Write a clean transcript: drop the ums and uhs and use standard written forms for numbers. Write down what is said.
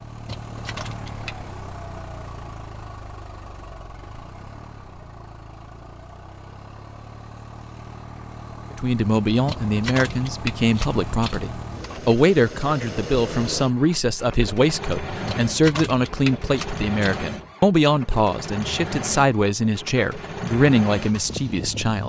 Between de Morbihan and the Americans became public property. A waiter conjured the bill from some recess of his waistcoat and served it on a clean plate to the American. de Morbihan paused and shifted sideways in his chair, grinning like a mischievous child.